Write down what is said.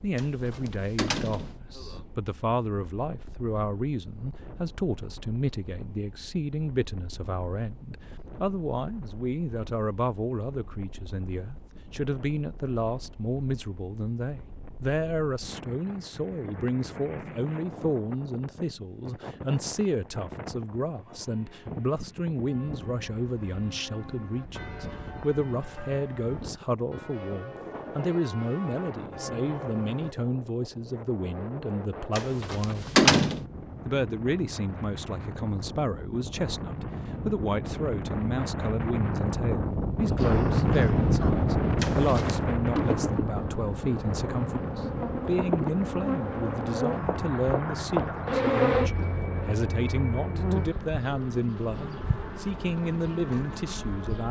The end of every day is darkness, but the Father of life, through our reason, has taught us to mitigate the exceeding bitterness of our end. Otherwise we, that are above all other creatures in the earth, should have been at the last more miserable than they. There a stony soil brings forth only thorns and thistles, and sere tufts of grass, and blustering winds rush over the unsheltered reaches, where the rough-haired goats huddle for warmth, and there is no melody save the many-toned voices of the wind and the plover's wild cry. The bird that really seemed most like a common sparrow was Chestnut, with a white throat and mouse-coloured wings and tail. These globes vary in size, the largest being not less than about 12 feet in circumference. Being inflamed with the desire to learn the secrets of nature, hesitating not to dip their hands in blood, seeking in the living tissues of